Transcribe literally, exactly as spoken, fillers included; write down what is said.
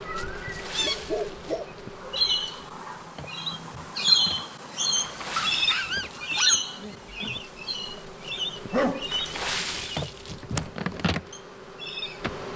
(no speech)